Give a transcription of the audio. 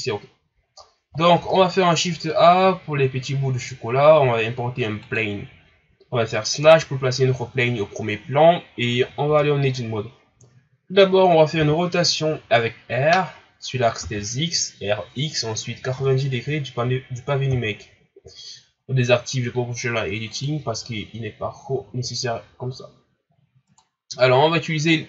c'est ok. Donc on va faire un Shift A pour les petits bouts de chocolat. On va importer un plane. On va faire slash pour placer notre plane au premier plan et on va aller en edit mode. D'abord on va faire une rotation avec R sur l'axe des X, RX, ensuite 90 degrés du pavé numérique. On désactive le proportional editing parce qu'il n'est pas nécessaire comme ça. Alors on va utiliser